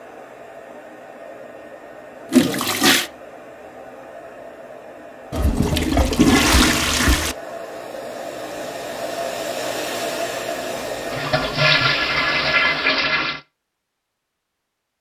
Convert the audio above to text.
(no speech)